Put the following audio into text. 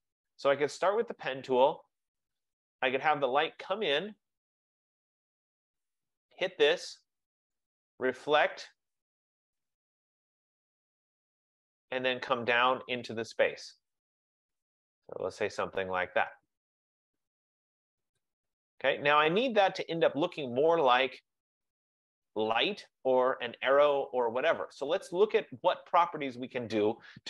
So I could start with the pen tool. I could have the light come in, hit this, reflect, and then come down into the space. So let's say something like that. Okay, now I need that to end up looking more like light or an arrow or whatever. So let's look at what properties we can do